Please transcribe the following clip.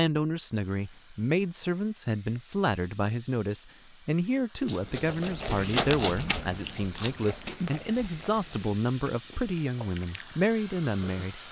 landowner's snuggery. Maidservants had been flattered by his notice, and here too at the governor's party there were, as it seemed to Nicholas, an inexhaustible number of pretty young women, married and unmarried,